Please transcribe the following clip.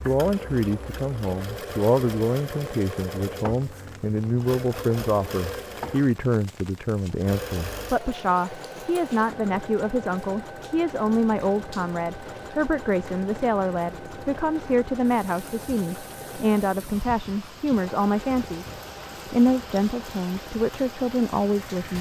To all entreaties to come home, to all the glowing temptations which home and innumerable friends offer, he returns the determined answer. But pshaw, he is not the nephew of his uncle. He is only my old comrade, Herbert Grayson, the sailor lad, who comes here to the madhouse to see me, and, out of compassion, humors all my fancies. In those gentle tones to which her children always listen,